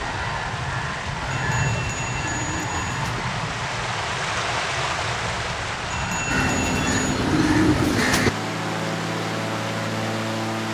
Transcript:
(no speech)